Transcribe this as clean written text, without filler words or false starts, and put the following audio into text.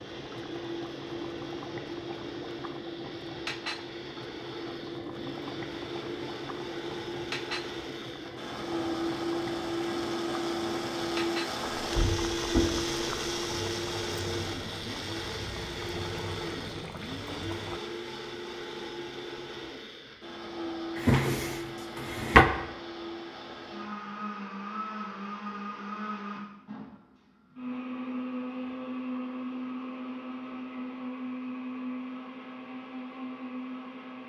(no speech)